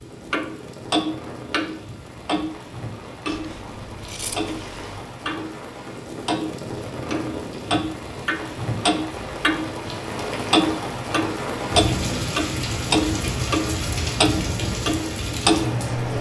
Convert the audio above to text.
(no speech)